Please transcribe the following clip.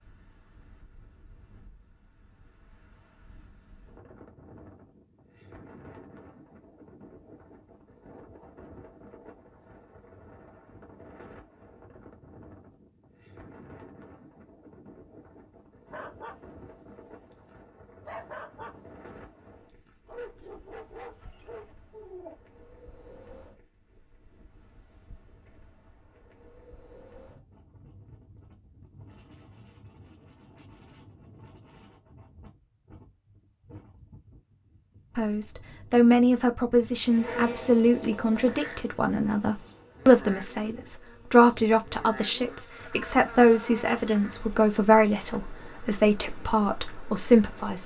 Though many of her propositions absolutely contradicted one another. All of them as sailors, drafted off to other ships, except those whose evidence would go for very little, as they took part or sympathised